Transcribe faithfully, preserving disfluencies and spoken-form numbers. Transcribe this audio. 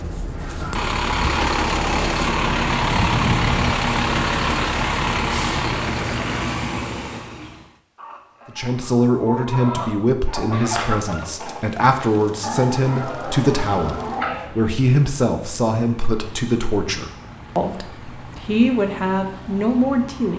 The Chancellor ordered him to be whipped in his presence, and afterwards sent him to the Tower, where he himself saw him put to the torture. He would have no more dealings